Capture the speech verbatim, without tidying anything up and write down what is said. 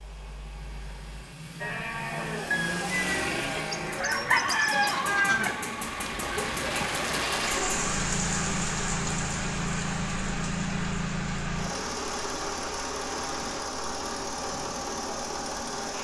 (no speech)